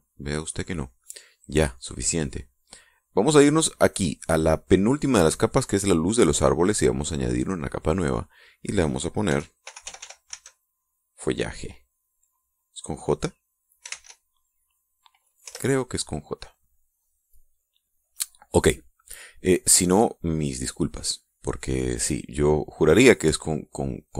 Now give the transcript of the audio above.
Vea usted que no. Ya, suficiente. Vamos a irnos aquí a la penúltima de las capas, que es la luz de los árboles, y vamos a añadir una capa nueva y le vamos a poner follaje. ¿Es con J? Creo que es con J. Ok. Si no, mis disculpas, porque sí, yo juraría que es con